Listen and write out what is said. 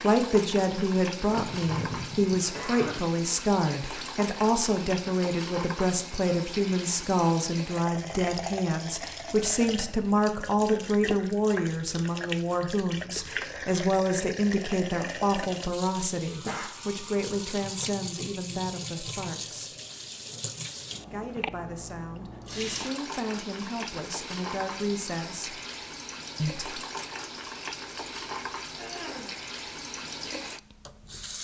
Like the jet who had brought me, he was frightfully scarred, and also decorated with a breastplate of human skulls and dried dead hands, which seemed to mark all the greater warriors among the Warhoons, as well as to indicate their awful ferocity, which greatly transcends even that of the Tharks. Guided by the sound, we soon found him helpless in a dark recess.